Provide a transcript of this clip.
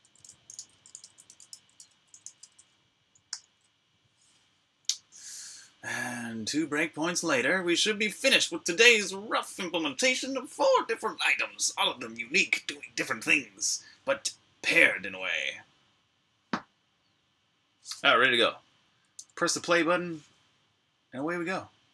And 2 breakpoints later, we should be finished with today's rough implementation of 4 different items, all of them unique, doing different things, but paired in a way. Alright, ready to go. Press the play button, and away we go.